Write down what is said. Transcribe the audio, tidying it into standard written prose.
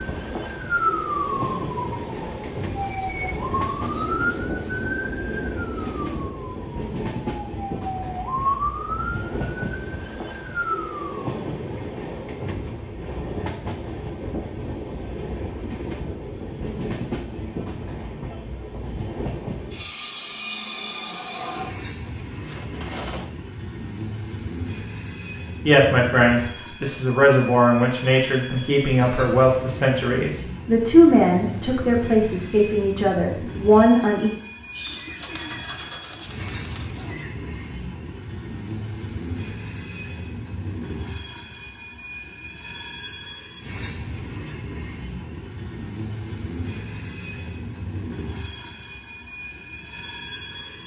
Yes, my friend, this is a reservoir in which nature has been keeping up her wealth for centuries. The two men took their places facing each other, one on each.